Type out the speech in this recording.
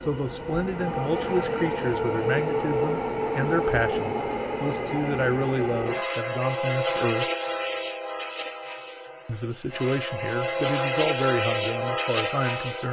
So those splendid and tumultuous creatures with their magnetism and their passions, those two that I really love, have gone from this earth. There's a situation here, but it is all very humdrum as far as I am concerned.